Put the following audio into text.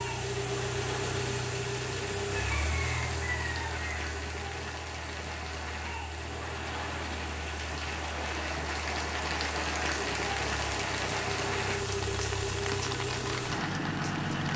(no speech)